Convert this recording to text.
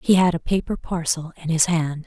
He had a paper parcel in his hand.